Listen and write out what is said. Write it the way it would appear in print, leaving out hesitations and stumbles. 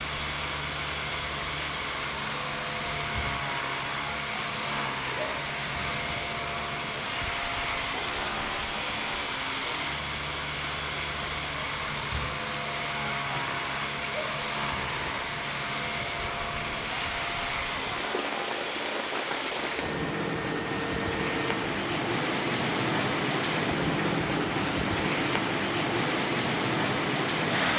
(no speech)